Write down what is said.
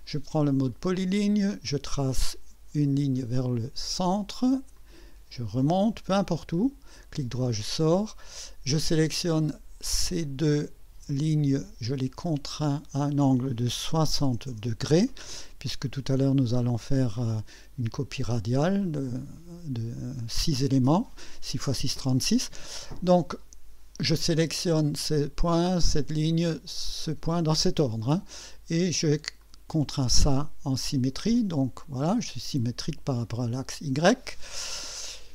Je prends le mode polyligne, je trace une ligne vers le centre, je remonte, peu importe où, clic droit, je sors, je sélectionne ces deux lignes, je les contrains à un angle de 60 degrés, puisque tout à l'heure nous allons faire une copie radiale de 6 éléments, 6 x 6, 36. Donc je sélectionne ces points, cette ligne, ce point dans cet ordre, et je contrains ça en symétrie, donc voilà, je suis symétrique par rapport à l'axe Y.